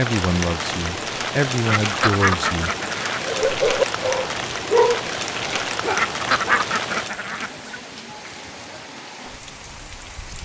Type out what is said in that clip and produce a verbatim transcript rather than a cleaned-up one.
Everyone loves you. Everyone adores you.